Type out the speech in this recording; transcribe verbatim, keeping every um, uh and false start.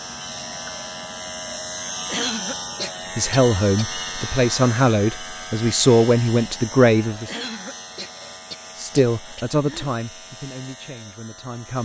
His hell home, the place unhallowed, as we saw when he went to the grave of the... Still, at other time, he can only change when the time comes.